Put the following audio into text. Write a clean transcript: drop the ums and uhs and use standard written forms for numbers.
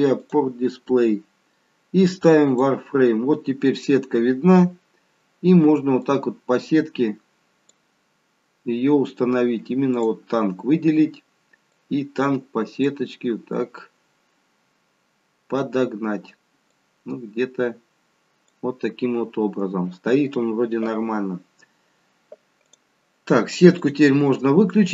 Port Display. И ставим Warframe. Вот теперь сетка видна. И можно вот так вот по сетке ее установить. Именно вот танк выделить. И танк по сеточке вот так подогнать. Ну, где-то вот таким вот образом. Стоит он вроде нормально. Так, сетку теперь можно выключить.